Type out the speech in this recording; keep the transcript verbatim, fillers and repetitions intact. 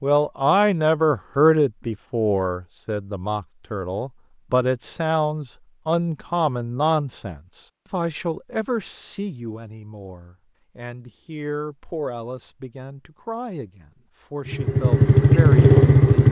"Well, I never heard it before," said the Mock Turtle, "but it sounds uncommon nonsense. If I shall ever see you any more " And here poor Alice began to cry again, for she felt very lonely.